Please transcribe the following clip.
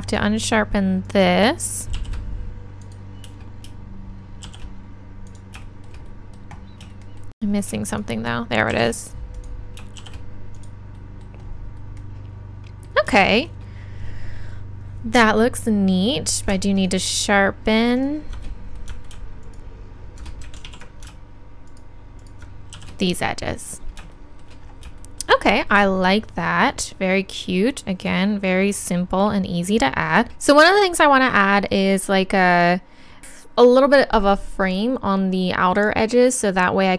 to unsharpen this. I'm missing something though. There it is. Okay. That looks neat, but I do need to sharpen these edges. Okay, I like that. Very cute. Again, very simple and easy to add. So one of the things I want to add is like a little bit of a frame on the outer edges, so that way I